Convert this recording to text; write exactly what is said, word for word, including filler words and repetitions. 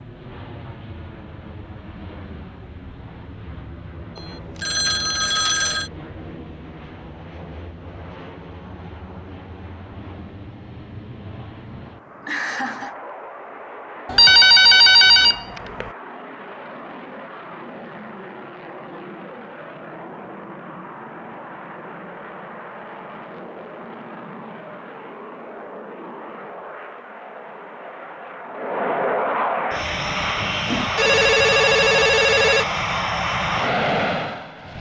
(no speech)